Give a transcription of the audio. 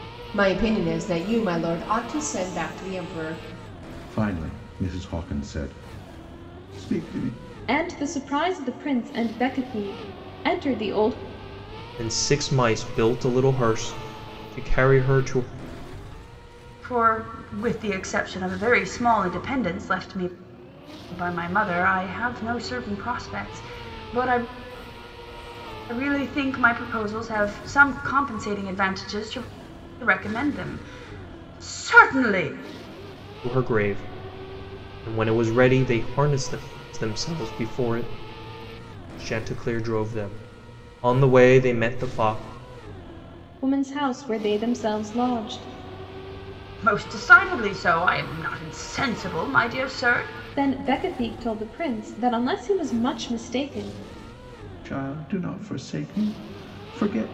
My opinion is that you, my lord, ought to send back to the Emperor. Finally, Mrs. Hawkins said, "Speak to me." And to the surprise of the prince and Bécafigue, entered the old... And 6 mice built a little hearse to carry her to... For, with the exception of a very small independence left me by my mother, I have no certain prospects, but I really think my proposals have some compensating advantages to recommend them. Certainly! To her grave, and when it was ready, they harnessed themselves before it. Chanticleer drove them. On the way, they met the fox. Woman's house where they themselves lodged. Most decidedly so. I am not insensible, my dear sir. Then Bécafigue told the prince that unless he was much mistaken... Child, do not forsake me. Forget